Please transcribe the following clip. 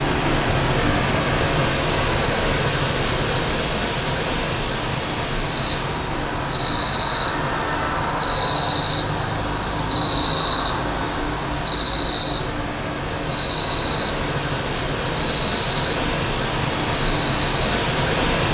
(no speech)